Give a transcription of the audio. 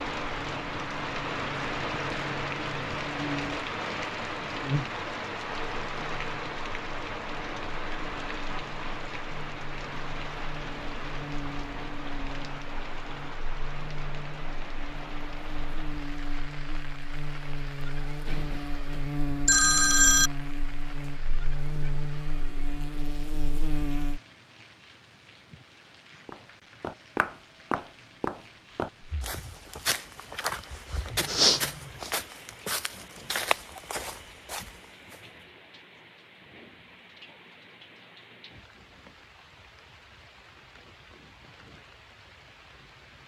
(no speech)